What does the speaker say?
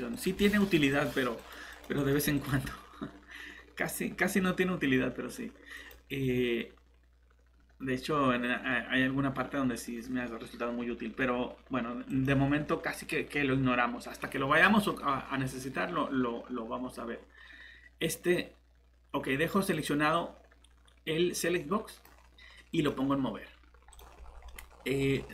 Sí tiene utilidad, pero de vez en cuando. Casi no tiene utilidad, pero sí. De hecho, hay alguna parte donde sí me ha resultado muy útil. Pero bueno, de momento casi que lo ignoramos. Hasta que lo vayamos a necesitar, lo vamos a ver. Ok, dejo seleccionado el Select Box y lo pongo en mover.